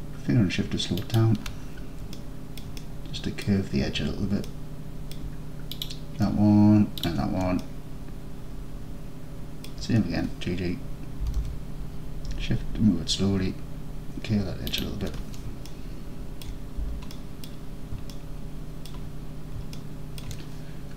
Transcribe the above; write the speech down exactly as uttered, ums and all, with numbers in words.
Finger and shift to slow it down, just to curve the edge a little bit. That one and that one. Same again, G G. Shift to move it slowly, curve that edge a little bit.